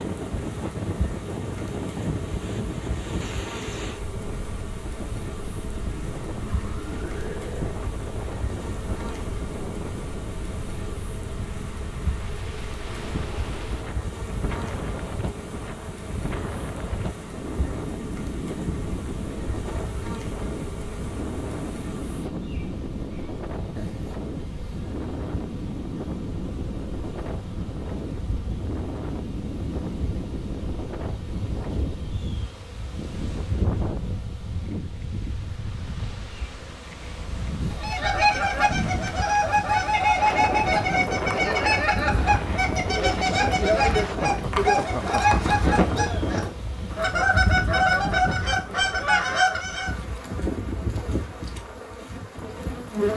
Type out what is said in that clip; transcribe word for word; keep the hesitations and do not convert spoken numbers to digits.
(no speech)